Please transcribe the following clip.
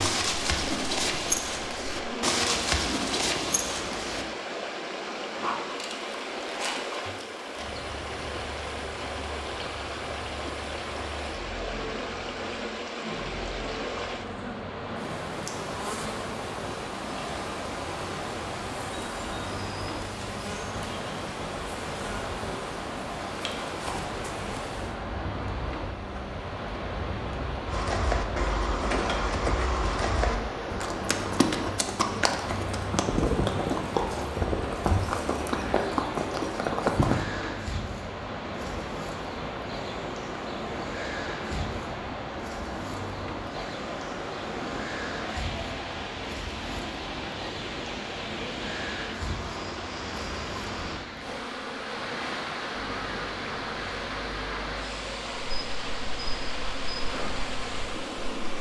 (no speech)